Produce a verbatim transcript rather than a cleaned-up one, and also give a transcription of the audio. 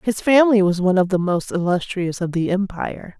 His family was one of the most illustrious of the empire.